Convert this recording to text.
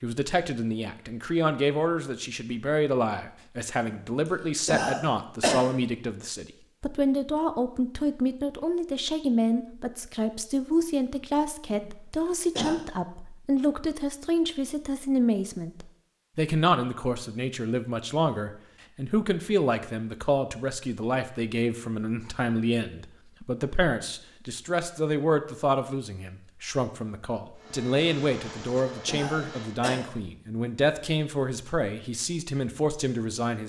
He was detected in the act, and Creon gave orders that she should be buried alive, as having deliberately set at naught the solemn edict of the city. But when the door opened to admit not only the Shaggy Man, but Scraps the Woozy and the Glass Cat, Dorothy jumped up and looked at her strange visitors in amazement. They cannot in the course of nature live much longer, and who can feel like them the call to rescue the life they gave from an untimely end? But the parents, distressed though they were at the thought of losing him, shrunk from the call, and lay in wait at the door of the chamber of the dying queen, and when death came for his prey, he seized him and forced him to resign his